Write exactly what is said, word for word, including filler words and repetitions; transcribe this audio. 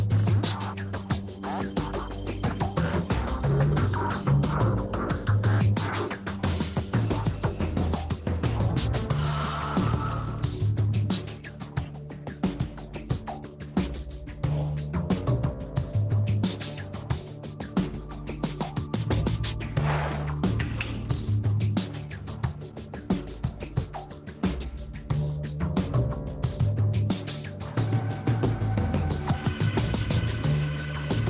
(no speech)